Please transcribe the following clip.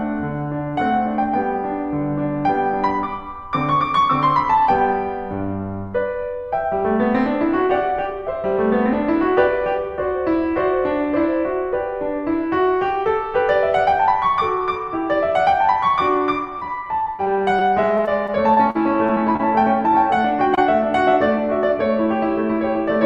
(no speech)